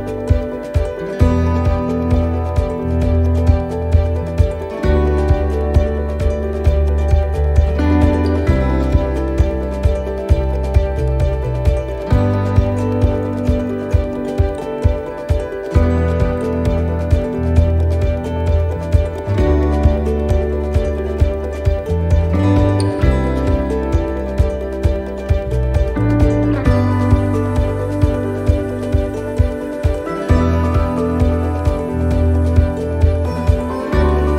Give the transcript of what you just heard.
(no speech)